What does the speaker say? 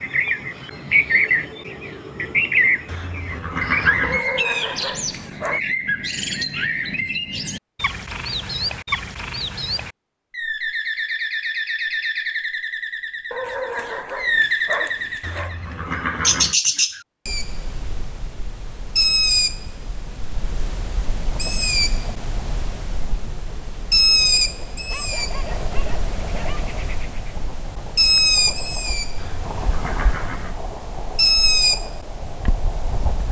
(no speech)